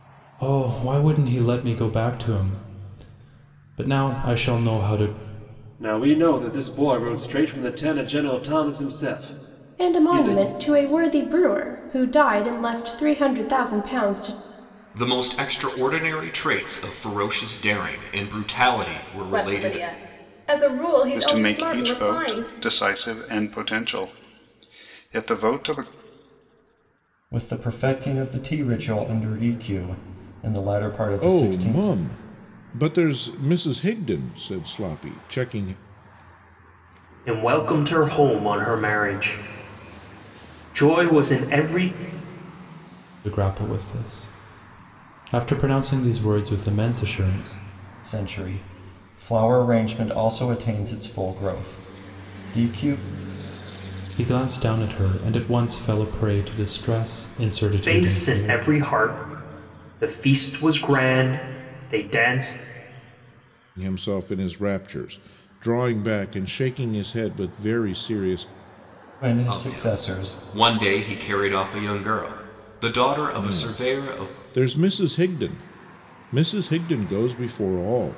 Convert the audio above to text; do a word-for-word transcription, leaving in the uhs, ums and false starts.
Oh, why wouldn't he let me go back to him? But now I shall know how to... Now we know that this boy rode straight from the tent of General Thomas himself. And a monument a... to a worthy brewer, who died and left three hundred thousand pounds to... The most extraordinary traits of ferocious daring and brutality were related... Lydia. As a rule, he's always to make smart each vote decisive and potential. If the vote of a... With the perfecting of the tea ritual under Rikyū in the latter part of the oh, sixteenth century. Oh, Mum, but there's Missus Higdon, said Sloppy, checking... And welcomed her home on her marriage. Joy was in every... To grapple with this. After pronouncing these words with immense assurance... Century. Flower arrangement also attains its full growth. Rikyū... He glanced down at her and at once fell a prey to distress, incertitude, face in every heart. The feast was grand. They danced. Himself in his raptures, drawing back and shaking his head with very serious... And his successors. One day he carried off a young girl, the daughter of a surveyor of... There's Missus Higdon. Missus Higdon goes before all.